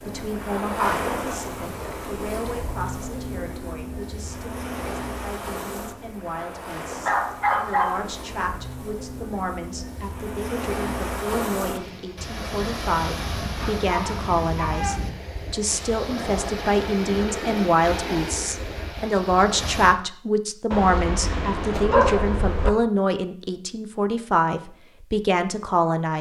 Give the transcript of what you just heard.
between Omaha and Pacific, the railway crosses a territory which is still infested by Indians and wild beasts, and the large tract which the Mormons, after they were driven from Illinois in 1845, began to colonize, which is still infested by Indians and wild beasts, and a large tract which the Mormons, after they were driven from Illinois in 1845, began to colonize.